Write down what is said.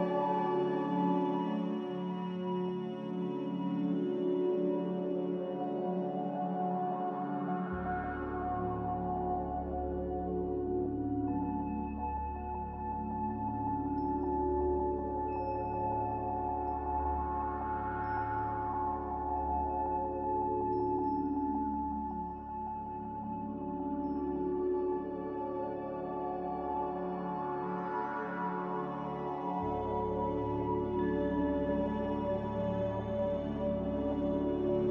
(no speech)